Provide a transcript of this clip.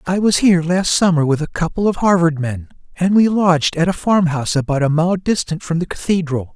I was here last summer with a couple of Harvard men, and we lodged at a farmhouse about a mile distant from the cathedral.